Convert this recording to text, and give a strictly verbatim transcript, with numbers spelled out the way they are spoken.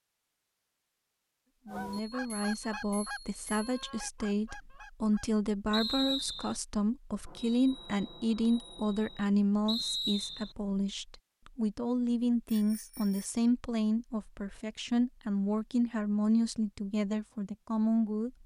will never rise above the savage state until the barbarous custom of killing and eating other animals is abolished, with all living things on the same plane of perfection and working harmoniously together for the common good,